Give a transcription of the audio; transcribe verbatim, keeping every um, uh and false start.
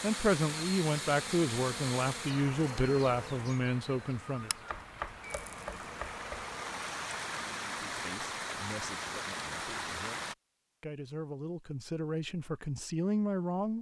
Then presently he went back to his work and laughed the usual bitter laugh of a man so confronted. I deserve a little consideration for concealing my wrong?